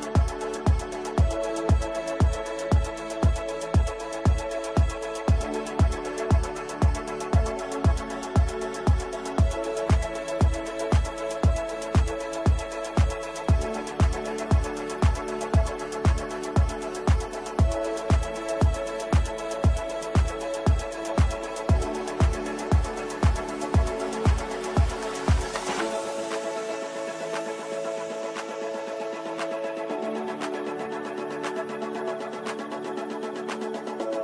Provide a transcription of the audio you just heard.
(no speech)